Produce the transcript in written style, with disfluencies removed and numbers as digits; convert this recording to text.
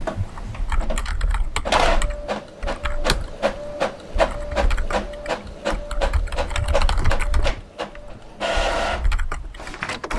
(no speech)